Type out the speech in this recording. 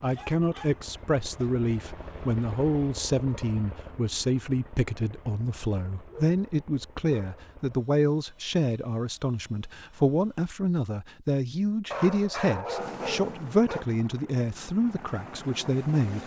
I cannot express the relief when the whole 17 were safely picketed on the floe. Then it was clear that the whales shared our astonishment, for one after another their huge, hideous heads shot vertically into the air through the cracks which they had made.